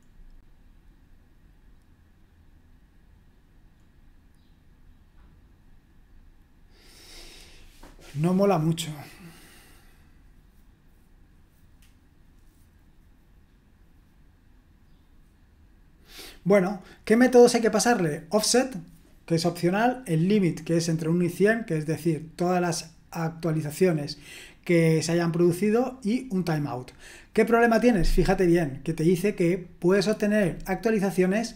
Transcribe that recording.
No mola mucho. Bueno, ¿qué métodos hay que pasarle? Offset, que es opcional, el limit, que es entre 1 y 100, que es decir, todas las actualizaciones que se hayan producido, y un timeout. ¿Qué problema tienes? Fíjate bien, que te dice que puedes obtener actualizaciones